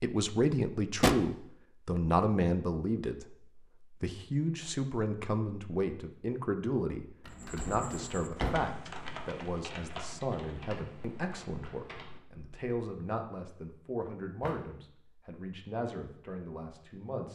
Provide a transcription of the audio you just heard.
It was radiantly true, though not a man believed it. The huge superincumbent weight of incredulity could not disturb a fact that was as the sun in heaven. An excellent work, and the tales of not less than 400 martyrdoms had reached Nazareth during the last 2 months